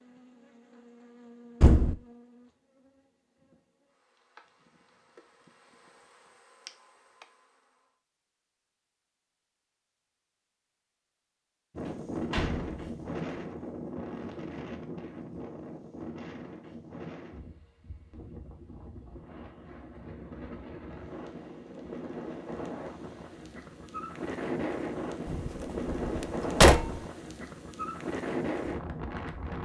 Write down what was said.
(no speech)